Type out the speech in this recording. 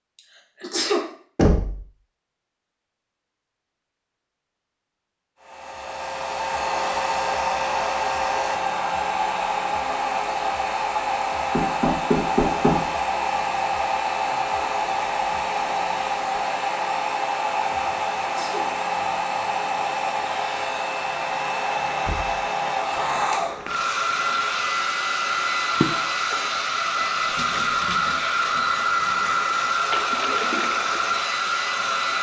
(no speech)